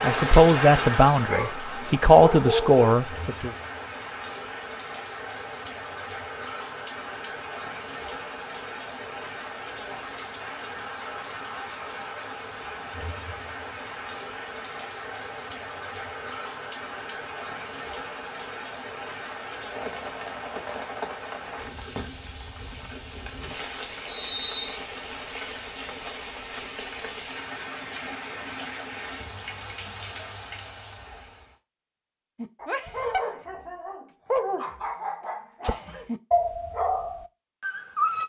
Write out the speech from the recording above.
I suppose that's a boundary. He called to the scorer.